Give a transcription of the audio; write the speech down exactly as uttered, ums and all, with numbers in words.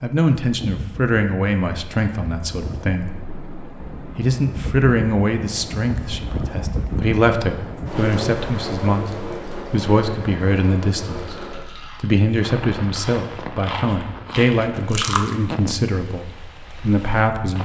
I've no intention of frittering away my strength on that sort of thing. It isn't frittering away the strength, she protested. But he left her, to intercept Missus Mott, whose voice could be heard in the distance. To be intercepted himself by Helen. Daylight, the bushes were inconsiderable, and the path was